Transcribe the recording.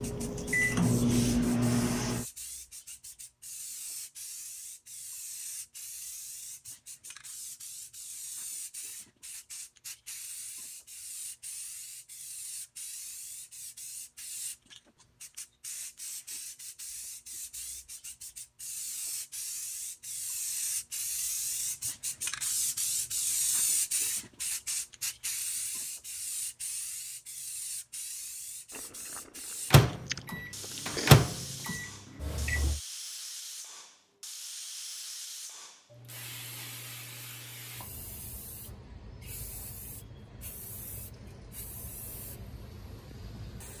(no speech)